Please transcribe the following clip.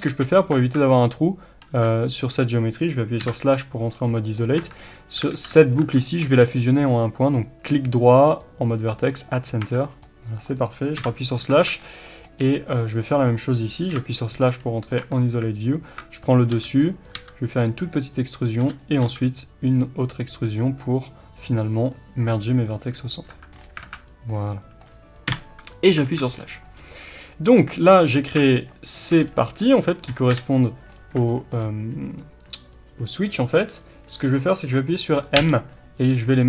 Ce que je peux faire pour éviter d'avoir un trou sur cette géométrie, je vais appuyer sur slash pour rentrer en mode isolate. Sur cette boucle ici, je vais la fusionner en un point, donc clic droit en mode vertex, add center. Voilà, c'est parfait, je rappuie sur slash et je vais faire la même chose ici. J'appuie sur slash pour rentrer en isolate view, je prends le dessus, je vais faire une toute petite extrusion et ensuite une autre extrusion pour finalement merger mes vertex au centre. Voilà. Et j'appuie sur slash. Donc là, j'ai créé ces parties en fait qui correspondent au switch en fait. Ce que je vais faire, c'est que je vais appuyer sur M et je vais les mettre